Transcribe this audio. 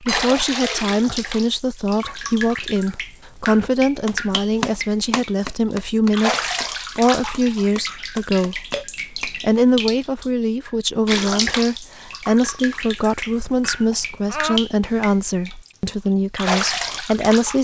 Before she had time to finish the thought, he walked in, confident and smiling as when she had left him a few minutes or a few years ago, and in the wave of relief which overwhelmed her, Annesley forgot Ruthven Smith's question and her answer to the newcomers, and Annesley